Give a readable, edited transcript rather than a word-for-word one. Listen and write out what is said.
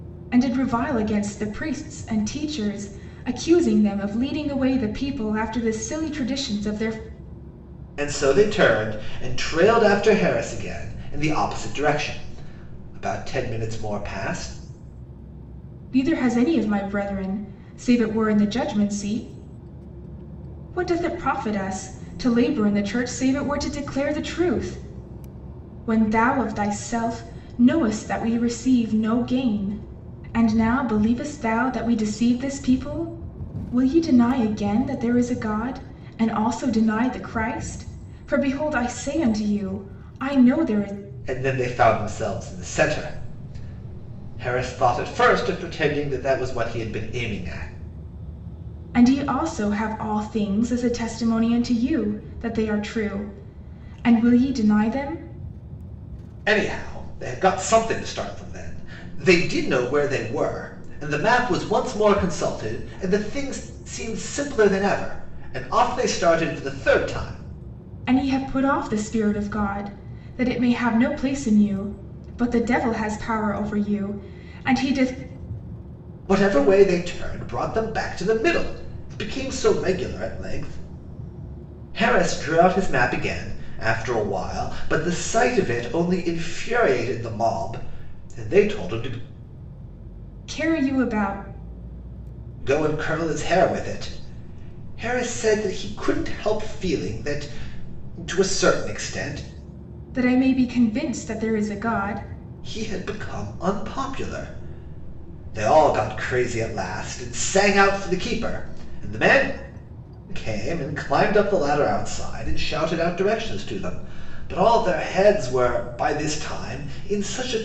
and did revile against the priests and teachers, accusing them of leading away the people after the silly traditions of their... And so they turned and trailed after Harris again in the opposite direction. About 10 minutes more passed. Neither has any of my brethren, save it were in the judgment seat. What doth it profit us to labor in the church, save it were to declare the truth, when thou of thyself knowest that we receive no gain? And now believest thou that we deceive this people? Will ye deny again that there is a God, and also deny the Christ? For behold, I say unto you, I know there is... And then they found themselves in the center. Harris thought at first of pretending that that was what he had been aiming at. And ye also have all things as a testimony unto you, that they are true. And will ye deny them? Anyhow, they had got something to start from then. They did know where they were, and the map was once more consulted, and the things seemed simpler than ever, and off they started for the third time. And ye have put off the Spirit of God, that it may have no place in you, but the devil has power over you, and he doth... Whatever way they turned brought them back to the middle. It became so regular at length. Harris drew out his map again, after a while, but the sight of it only infuriated the mob, and they told him to... Carry you about. Go and curl his hair with it. Harris said that he couldn't help feeling that, to a certain extent, that I may be convinced that there is a God, he had become unpopular. They all got crazy at last, and sang out for the keeper, and the man came and climbed up the ladder outside and shouted out directions to them, but all their heads were, by this time, in such a